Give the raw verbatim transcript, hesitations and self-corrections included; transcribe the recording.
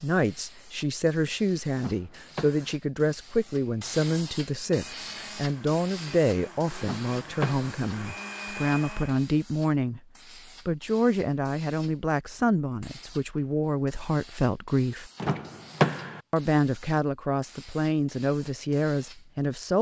Nights she set her shoes handy so that she could dress quickly when summoned to the sick, and dawn of day often marked her homecoming. Grandma put on deep mourning, but Georgia and I had only black sunbonnets, which we wore with heartfelt grief. Our band of cattle across the plains and over the Sierras, and of